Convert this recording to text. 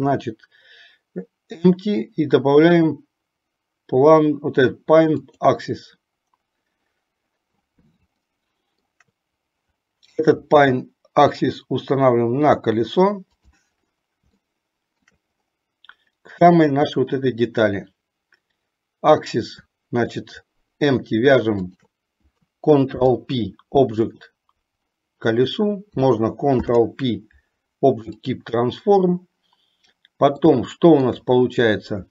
Значит, empty и добавляем план, вот этот point axis. Этот point axis устанавливаем на колесо к самой нашей вот этой детали. Axis, значит, empty вяжем Ctrl-P Object колесу. Можно Ctrl-P Object Keep Transform. Потом, что у нас получается?